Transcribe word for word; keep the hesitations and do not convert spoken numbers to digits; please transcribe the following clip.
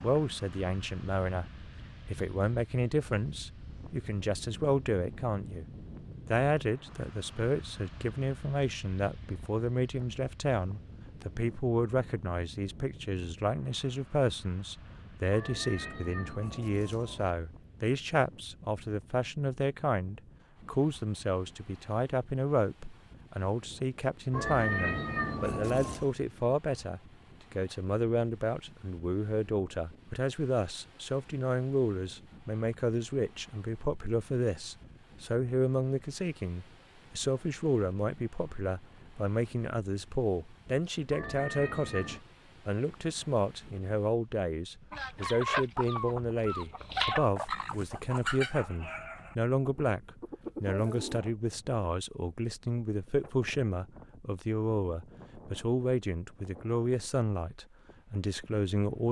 "Well," said the ancient mariner, "if it won't make any difference, you can just as well do it, can't you?" They added that the spirits had given information that before the mediums left town, the people would recognise these pictures as likenesses of persons there deceased within twenty years or so. These chaps, after the fashion of their kind, caused themselves to be tied up in a rope, an old sea captain tying them, but the lad thought it far better to go to Mother Roundabout and woo her daughter. But as with us, self-denying rulers may make others rich and be popular for this, so here among the Kosekin, a selfish ruler might be popular by making others poor. Then she decked out her cottage, and looked as smart in her old days as though she had been born a lady. Above was the canopy of heaven, no longer black, no longer studded with stars or glistening with the fitful shimmer of the aurora, but all radiant with the glorious sunlight, and disclosing all